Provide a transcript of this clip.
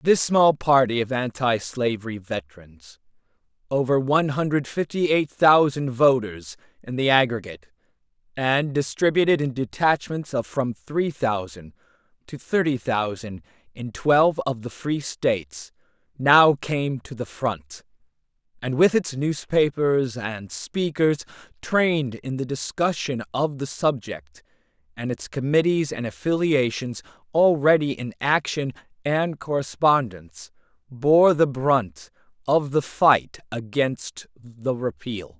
This small party of anti-slavery veterans, over 158,000 voters in the aggregate, and distributed in detachments of from 3,000 to 30,000 in 12 of the free states, now came to the front, and with its newspapers and speakers trained in the discussion of the subject, and its committees and affiliations already in action and correspondence, bore the brunt of the fight against the repeal.